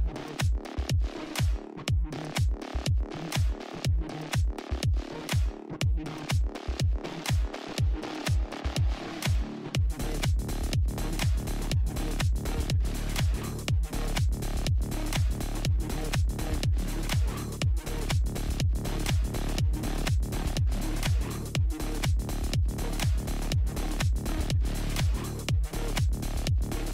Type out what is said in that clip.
(no speech)